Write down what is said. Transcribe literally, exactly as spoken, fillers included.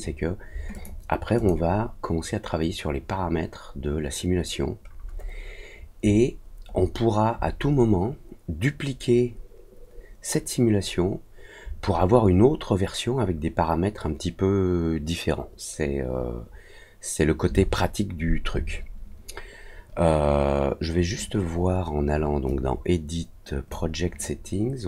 c'est que après on va commencer à travailler sur les paramètres de la simulation et on pourra à tout moment dupliquer cette simulation pour avoir une autre version avec des paramètres un petit peu différents. C'est euh, c'est le côté pratique du truc. Euh, je vais juste voir en allant donc dans Edit Project Settings,